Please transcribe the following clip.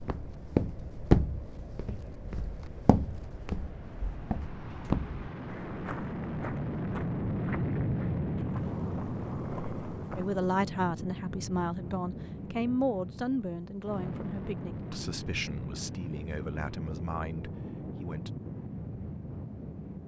With a light heart and a happy smile had gone, came Maud, sunburned and glowing from her picnic. Suspicion was stealing over Latimer's mind. He went